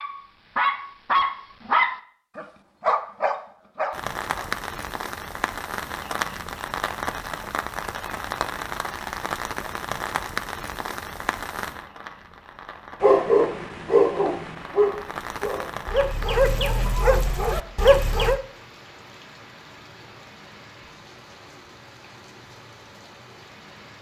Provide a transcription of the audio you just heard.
(no speech)